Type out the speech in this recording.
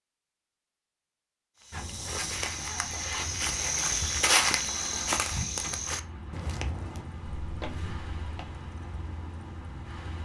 (no speech)